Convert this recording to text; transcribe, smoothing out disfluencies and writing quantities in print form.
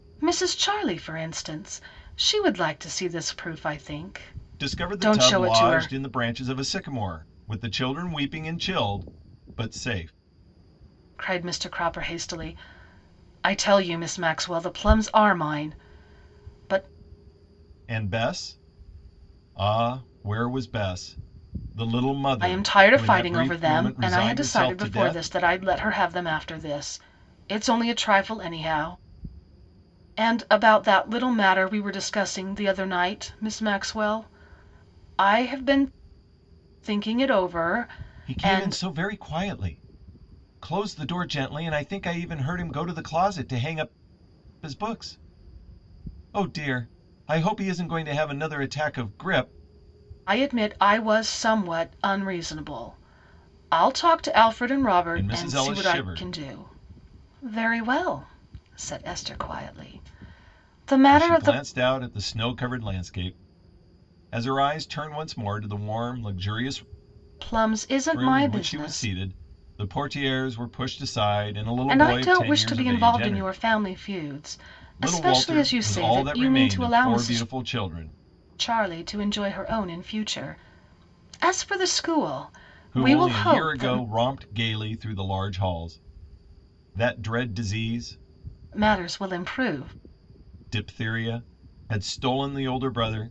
Mrs. Charlie, for instance. She would like to see this proof, I think. Discovered the tub lodged in the branches of a sycamore, with the children weeping and chilled, but safe," cried Mr. Cropper hastily. "I tell you, Miss Maxwell, the plums are mine. But..." "And Bess? Ah, where was Bess? The little mother. I am tired of fighting over them, and I had decided before this that I'd let her have them after this. It's only a trifle anyhow. And about that little matter we were discussing the other night, Miss Maxwell, I have been thinking it over, He came in so very quietly, closed the door gently, and I think I even heard him go to the closet to hang up his books. Oh dear, I hope he isn't going to have another attack of grippe." I admit I was somewhat unreasonable. I'll talk to Alfred and Robert and see what I can do. "Very well," said Esther quietly. "The matter of the..." She glanced out at the snow-covered landscape. As her eyes turned once more to the warm, luxurious plums isn't my business. She was seated. The portieres were pushed aside, and a little boy of 10 years of age entered. And I don't wish to be involved in your family feuds, especially as you say that you mean to allow Mrs. Charlie to enjoy her own in future. As for the school, we will hope that... Who only a year ago romped gaily through the large halls. That dread disease, matters will improve. Diphtheria, had stolen the older brother,